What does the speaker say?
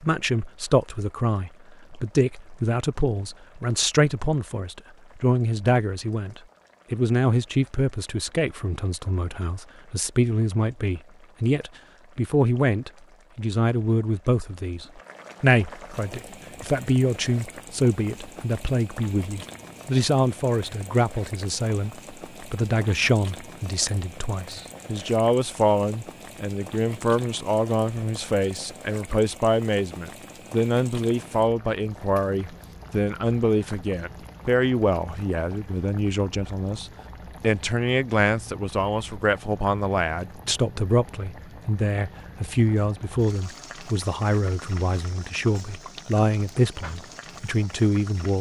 Matcham stopped with a cry, but Dick, without a pause, ran straight upon Forrester, drawing his dagger as he went. It was now his chief purpose to escape from Tunstall Moat House as speedily as might be, and yet, before he went, he desired a word with both of these. "Nay," cried Dick, "if that be your tune, so be it, and a plague be with you." The disarmed Forrester grappled his assailant, but the dagger shone and descended twice. His jaw was fallen, and the grim firmness all gone from his face, and replaced by amazement. Then unbelief followed by inquiry, then unbelief again. "Fare you well," he added with unusual gentleness, and turning a glance that was almost regretful upon the lad, stopped abruptly, and there, a few yards before them, was the high road from Risingham to Shoreby, lying at this point between two even walls.